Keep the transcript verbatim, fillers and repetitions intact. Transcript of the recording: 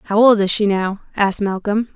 How old is she now? Asked Malcolm.